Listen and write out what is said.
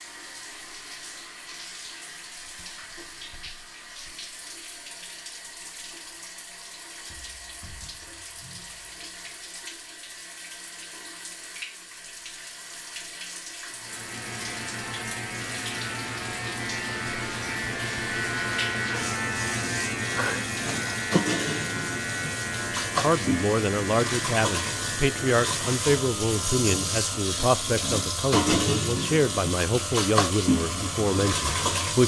Hardly more than a larger cabin, the patriarch's unfavorable opinion as to the prospects of the colored people was shared by my hopeful young widower before mentioned, who